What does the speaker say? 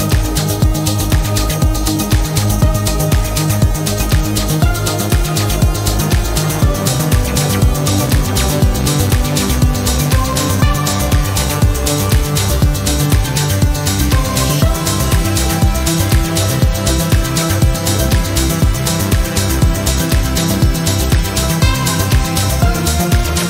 (no speech)